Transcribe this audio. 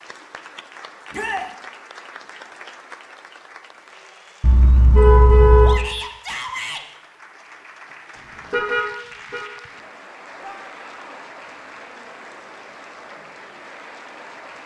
(no speech)